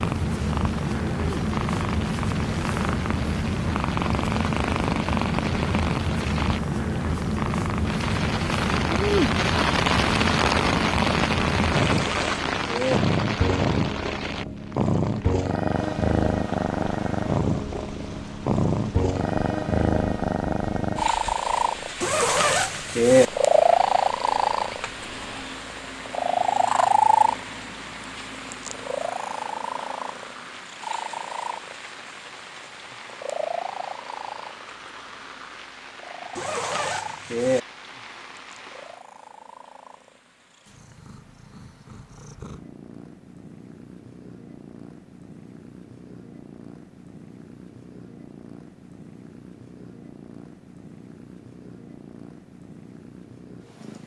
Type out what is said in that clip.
(no speech)